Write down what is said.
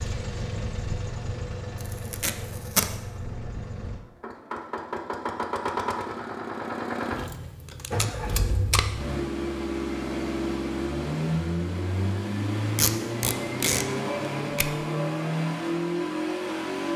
(no speech)